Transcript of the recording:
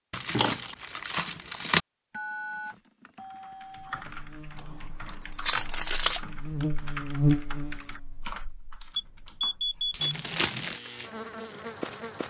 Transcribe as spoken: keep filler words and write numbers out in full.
(no speech)